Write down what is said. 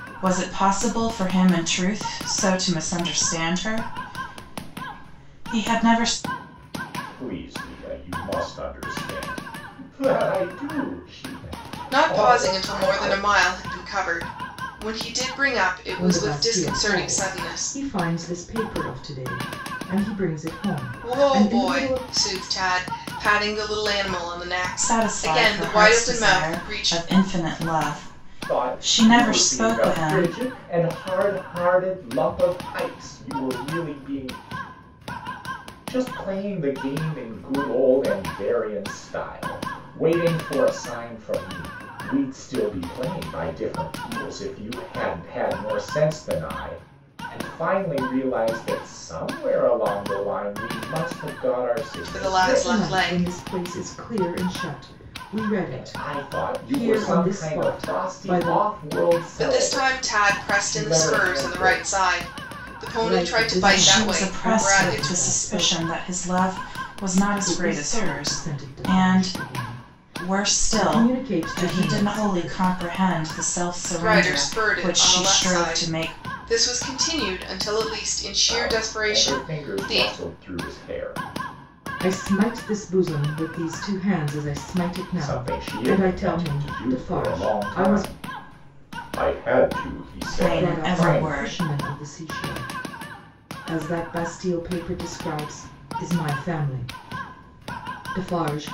Was it possible for him in truth so to misunderstand her? He had never... Please, Mia, you must understand. But I do, Sheila. Not pausing until more than a mile had been covered. When he did bring up, it was with disconcerting suddenness. He finds this paper of today, and he brings it home. Whoa, boy, soothed Tad, patting the little animal on the neck. Satisfied again, the wide-open mouth reached of infinite love. She never spoke of him. Frigid and hard-hearted lump of ice. You were really being... just playing the game in good old Anvarian style, waiting for a sign from me. We'd still be playing by different rules if you hadn't had more sense than I, and finally realized that somewhere along the line we must have got our signal. For the last left leg. When this place is clear and shut. We read it. I thought you were some kind of frosty off-world. But this time Tad pressed in the spurs on the right side. The pony tried to bite that way. She was oppressed with the suspicion that his love was not as great as hers, and, worse still, that he didn't wholly comprehend the self-surrender which she strove to make. This was continued until at least in sheer desperation, through his hair. I smite this bosom with these two hands as I smite it now, and I tell him, depart. I had to, he said. Plain every word. Of the seashore, as that Bastille paper describes, is my family. Defarge